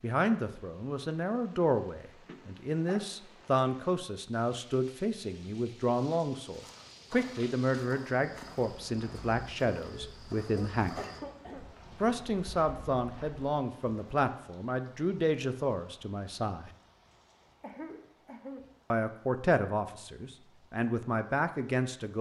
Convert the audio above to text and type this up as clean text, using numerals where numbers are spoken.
Behind the throne was a narrow doorway, and in this Thahnkosis now stood facing me with drawn longsword. Quickly the murderer dragged the corpse into the black shadows within the hangar. Thrusting Sabthon headlong from the platform, I drew Dejah Thoris to my side. By a quartet of officers, and with my back against a